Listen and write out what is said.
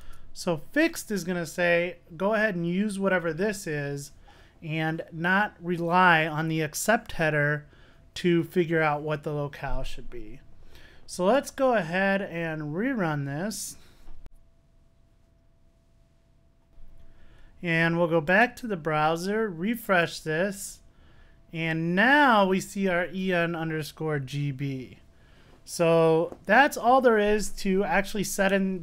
So fixed is going to say, go ahead and use whatever this is and not rely on the accept header to figure out what the locale should be. So let's go ahead and rerun this. And we'll go back to the browser, refresh this, and now we see our en_GB. So that's all there is to actually set in